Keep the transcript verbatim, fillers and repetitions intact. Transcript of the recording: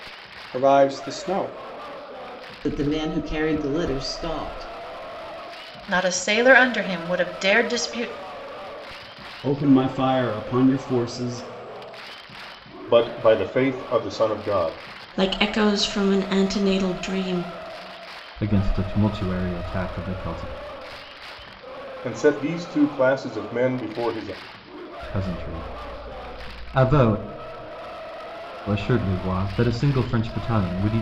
arrives the snow. But the man who carried the letters stopped. Not a sailor under him would have dared dispute. Open my fire upon your forces. But by the faith of the Son of God. Like echoes from an antenatal dream. Against the tumultuary attack of the Celtic. And set these two classes of men before his peasantry. I vote, assured Louvois, that a single French battalion would